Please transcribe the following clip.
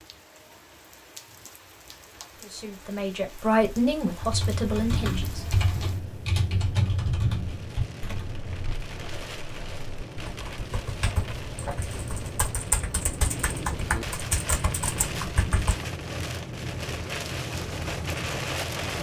Pursued the Major, brightening with hospitable intentions.